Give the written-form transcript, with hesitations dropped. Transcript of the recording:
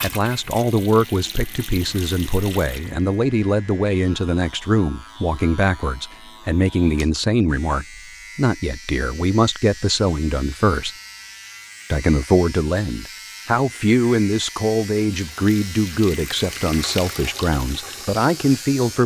At last all the work was picked to pieces and put away, and the lady led the way into the next room, walking backwards, and making the insane remark, "Not yet, dear, we must get the sewing done first. I can afford to lend. How few in this cold age of greed do good except on selfish grounds, but I can feel for